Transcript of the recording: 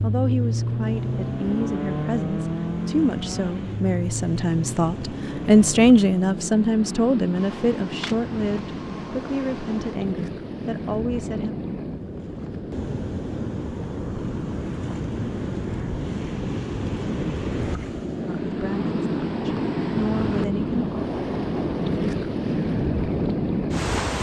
Although he was quite at ease in her presence, too much so, Mary sometimes thought, and strangely enough sometimes told him in a fit of short-lived, quickly repented anger that always set him not with Brandon's knowledge, nor with any